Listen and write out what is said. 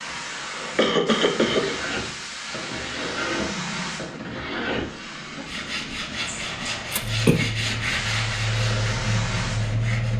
(no speech)